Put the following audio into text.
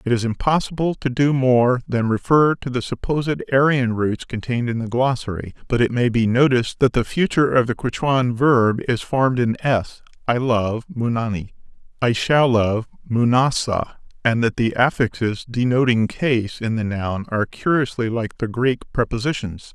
It is impossible to do more than refer to the supposed Aryan roots contained in the glossary, but it may be noticed that the future of the Quechuan verb is formed in S, I love, munani, I shall love, munasa, and that the affixes denoting case in the noun are curiously like the Greek prepositions.